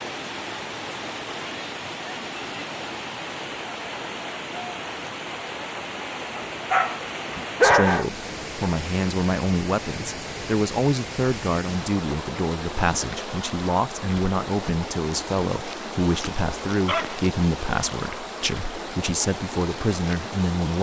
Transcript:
Strangled, for my hands were my only weapons. There was always a third guard on duty at the door of the passage, which he locked and would not open till his fellow, who wished to pass through, gave him the password, which he set before the prisoner and then went away.